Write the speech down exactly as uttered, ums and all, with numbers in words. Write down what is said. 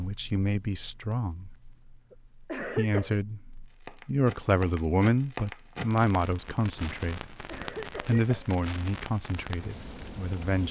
which you may be strong." He answered, "You're a clever little woman, but my motto's concentrate." And this morning he concentrated with a vengeance.